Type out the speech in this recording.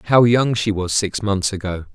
how young she was 6 months ago.